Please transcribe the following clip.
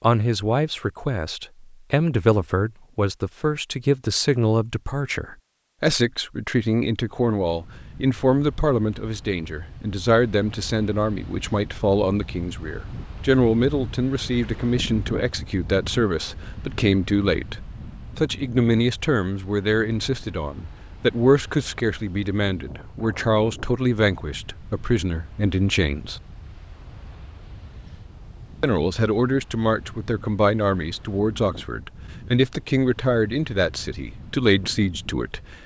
On his wife's request, M. de Villefort was the first to give the signal of departure. Essex, retreating into Cornwall, informed the Parliament of his danger, and desired them to send an army which might fall on the king's rear. General Middleton received a commission to execute that service, but came too late. Such ignominious terms were there insisted on, that worse could scarcely be demanded, were Charles totally vanquished, a prisoner, and in chains. The generals had orders to march with their combined armies towards Oxford, and if the king retired into that city, to lay siege to it,